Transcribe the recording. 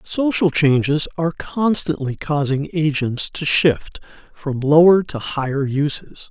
Social changes are constantly causing agents to shift from lower to higher uses.